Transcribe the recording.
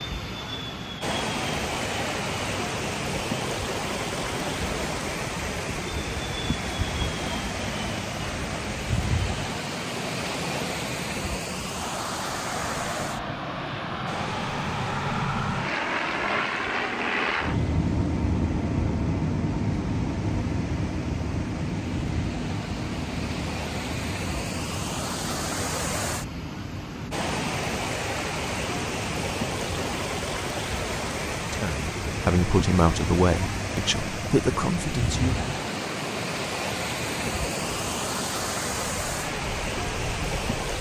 Having put him out of the way, Mitchell, with the confidence you have.